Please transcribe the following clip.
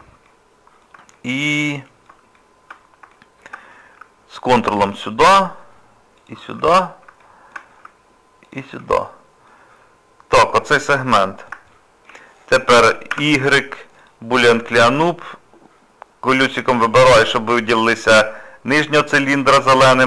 и с контролом сюда, и сюда, і сюди. Так, оцей сегмент. Тепер Y, Boolean cleanup. Колючиком вибираю, щоб виділилися нижнього циліндра зеленим.